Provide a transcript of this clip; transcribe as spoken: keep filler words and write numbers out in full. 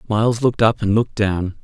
Miles looked up and looked down.